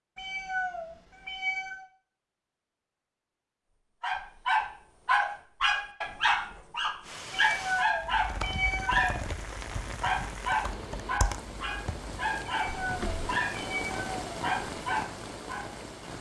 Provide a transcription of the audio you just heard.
(no speech)